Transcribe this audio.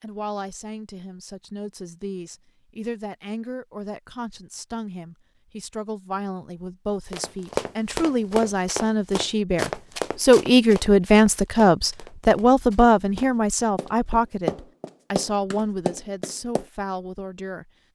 And while I sang to him such notes as these, either that anger or that conscience stung him, he struggled violently with both his feet. And truly was I son of the she-bear, so eager to advance the cubs, that wealth above and here myself I pocketed. I saw one with his head so foul with ordure,